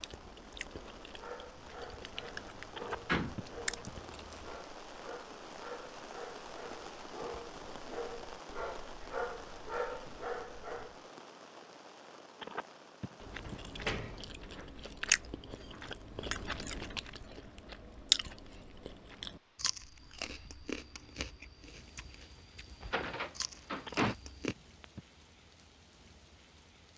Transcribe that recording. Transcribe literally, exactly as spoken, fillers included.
(no speech)